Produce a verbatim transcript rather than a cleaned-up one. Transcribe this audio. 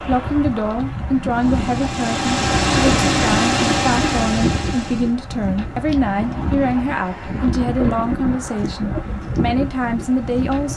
Locking the door and drawing the heavy curtain, he would sit down in the far corner and begin to turn. Every night he rang her up, and she had a long conversation. Many times in the day also